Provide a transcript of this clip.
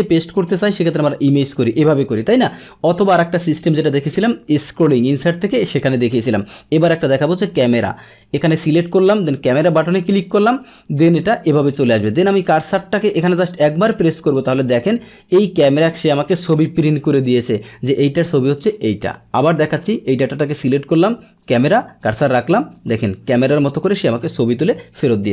Paste করতে চাই সেক্ষেত্রে আমরা ইমেজ করি, এভাবে করি, তাই না? অথবা আরেকটা সিস্টেম যেটা দেখেছিলাম স্ক্রলিং, ইনসার্ট থেকে সেখানে দেখিয়েছিলাম। এবার একটা দেখাবো যে ক্যামেরা, এখানে সিলেক্ট করলাম, দেন ক্যামেরা বাটনে ক্লিক করলাম, দেন এটা এভাবে চলে আসবে। দেন আমি কার্সারটাকে এখানে জাস্ট একবার প্রেস করব, তাহলে দেখেন এই ক্যামেরা সে আমাকে ছবি প্রিন্ট করে দিয়েছে যে এইটার ছবি হচ্ছে এইটা। আবার দেখাচ্ছি, এই ডাটাটাকে সিলেক্ট করলাম, ক্যামেরা কার্সার রাখলাম, দেখেন ক্যামেরার মতো করে সে আমাকে ছবি তুলে ফেরত দিয়ে